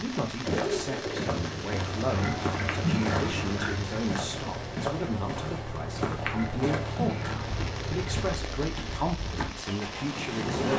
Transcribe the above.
did not even accept, weighing alone, such an addition to his own stock as would amount to the price of the company in whole, but expressed great confidence in the future exertion